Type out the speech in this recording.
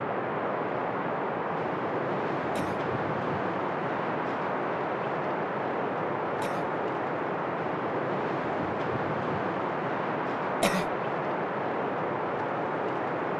(no speech)